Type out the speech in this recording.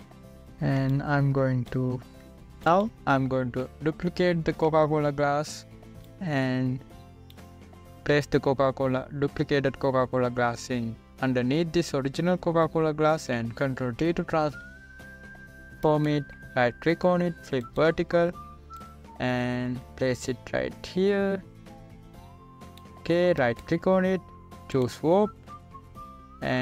and I'm going to duplicate the Coca-Cola glass and place the duplicated Coca-Cola glass in underneath this original Coca-Cola glass, and Ctrl T to transform it. Right click on it, flip vertical, and place it right here. Okay, right click on it, choose warp,